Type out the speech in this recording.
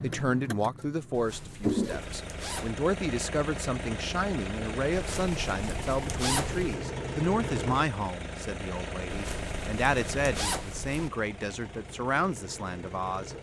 They turned and walked through the forest a few steps, when Dorothy discovered something shining in a ray of sunshine that fell between the trees. "The north is my home," said the old lady, "and at its edge is the same great desert that surrounds this land of Oz.